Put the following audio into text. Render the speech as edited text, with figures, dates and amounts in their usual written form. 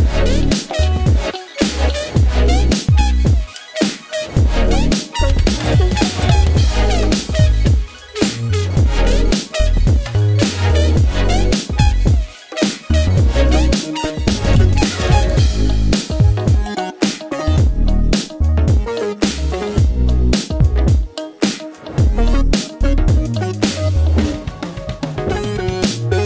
(no speech)